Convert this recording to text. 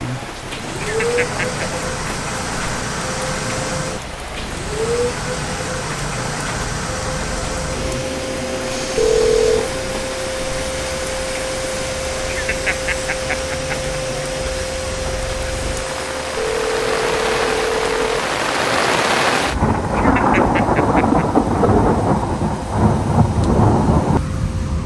(no speech)